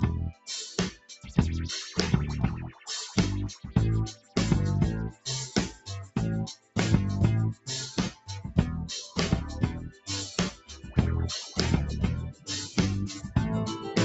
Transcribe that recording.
(no speech)